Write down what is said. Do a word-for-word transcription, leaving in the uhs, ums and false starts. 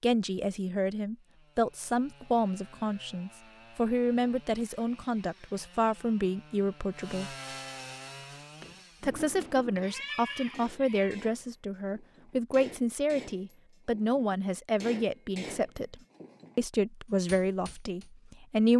Genji, as he heard him, felt some qualms of conscience, for he remembered that his own conduct was far from being irreproachable. Successive governors often offer their addresses to her with great sincerity, but no one has ever yet been accepted. His spirit was very lofty, and numerous